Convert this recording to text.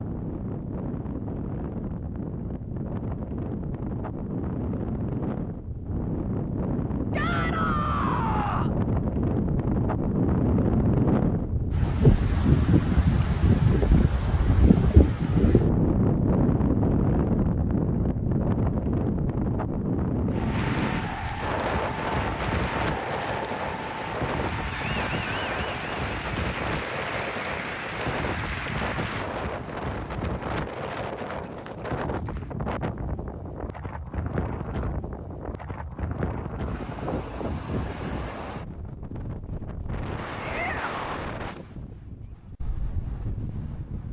(no speech)